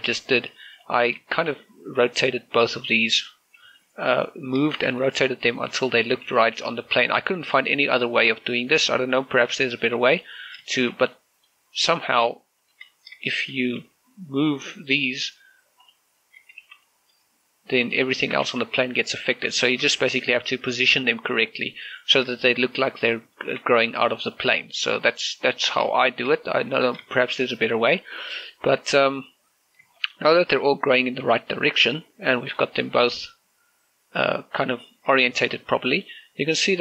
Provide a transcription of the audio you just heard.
just did, I kind of rotated both of these, moved and rotated them until they looked right on the plane. I couldn't find any other way of doing this. I don't know, perhaps there's a better way to, but somehow if you move these, then everything else on the plane gets affected. So you just basically have to position them correctly so that they look like they're growing out of the plane. So that's how I do it. I know perhaps there's a better way, but now that they're all growing in the right direction and we've got them both kind of orientated properly, you can see that